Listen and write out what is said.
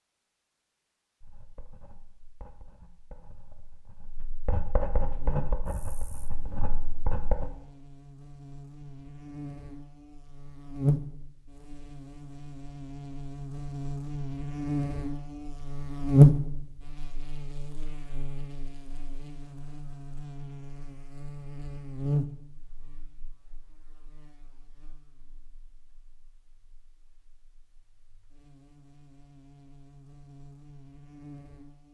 (no speech)